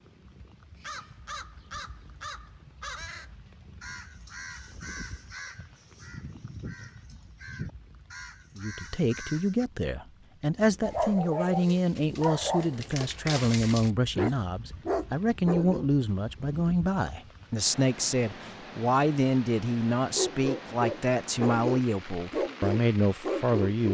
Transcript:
You to take till you get there. And as that thing you're riding in ain't well suited to fast traveling among brushy knobs, I reckon you won't lose much by going by. The snake said, "Why then did he not speak like that to my Leopold?" I made no farther use